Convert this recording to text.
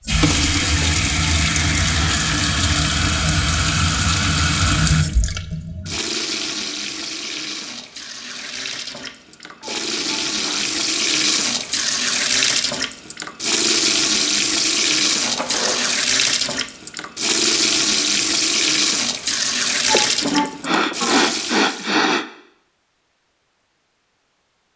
(no speech)